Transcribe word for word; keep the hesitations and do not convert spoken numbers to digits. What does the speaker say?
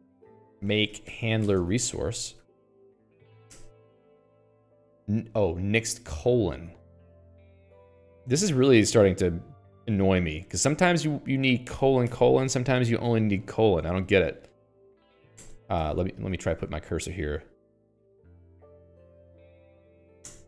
make handler resource. N oh, nixed colon. This is really starting to annoy me, because sometimes you, you need colon colon, sometimes you only need colon. I don't get it. Uh, let me let me try to put my cursor here.